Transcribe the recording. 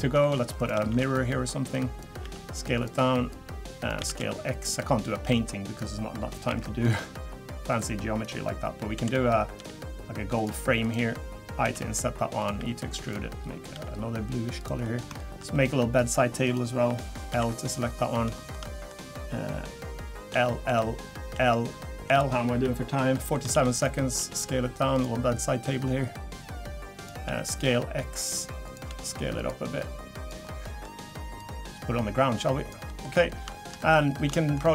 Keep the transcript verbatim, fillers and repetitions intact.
to go. Let's put a mirror here or something. Scale it down. Uh, scale X. I can't do a painting because there's not enough time to do fancy geometry like that, but we can do a like a gold frame here. I to inset that one, E to extrude it, make a, another bluish color here. Let's make a little bedside table as well. L to select that one. Uh, L, L, L, L, how am I doing for time? forty-seven seconds, scale it down, a little bedside table here. Uh, scale X, scale it up a bit. Let's put it on the ground, shall we? Okay. And we can probably